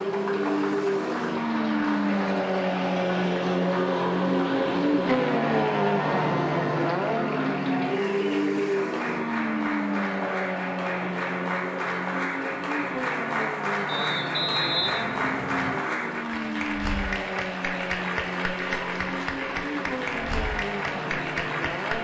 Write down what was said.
(no speech)